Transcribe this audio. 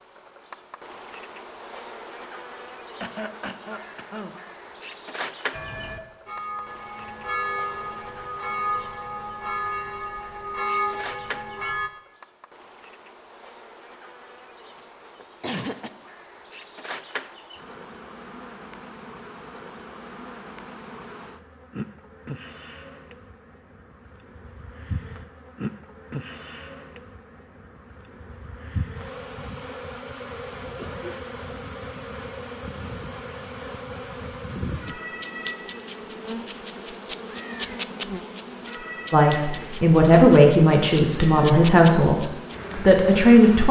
life, in whatever way he might choose to model his household. That a train of